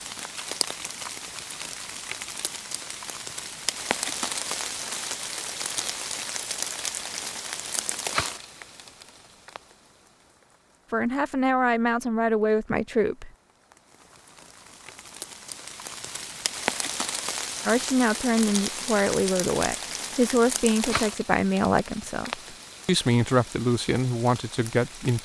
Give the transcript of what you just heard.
For in half an hour I mount and ride away with my troop. Archie now turned and quietly rode away, his horse being protected by a male like himself. Excuse me, interrupted Lucian, who wanted to get in